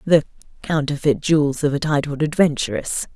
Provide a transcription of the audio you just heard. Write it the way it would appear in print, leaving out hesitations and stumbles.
the counterfeit jewels of a titled adventuress.